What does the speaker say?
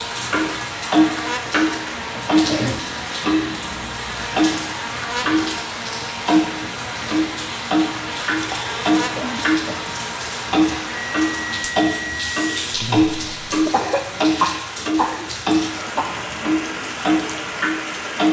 (no speech)